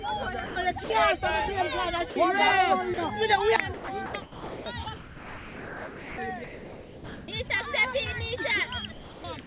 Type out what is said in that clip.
(no speech)